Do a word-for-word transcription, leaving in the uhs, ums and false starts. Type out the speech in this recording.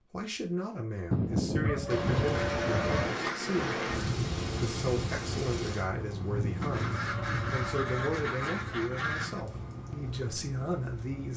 Why should not a man as seriously convinced of his life succeed? With so excellent a guide as worthy Hans, and so devoted a nephew as myself? I just see Anna these